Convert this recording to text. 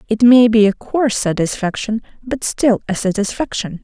It may be a coarse satisfaction, but still a satisfaction.